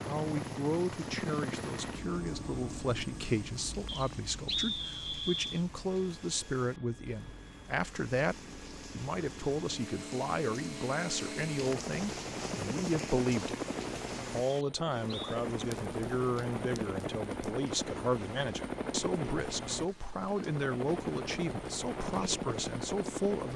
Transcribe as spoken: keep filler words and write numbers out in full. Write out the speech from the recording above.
how we grow to cherish those curious little fleshy cages, so oddly sculptured, which enclose the spirit within. After that, he might have told us he could fly or eat glass or any old thing, and we'd have believed it. All the time, the crowd was getting bigger and bigger until the police could hardly manage it. So brisk, so proud in their local achievements, so prosperous and so full of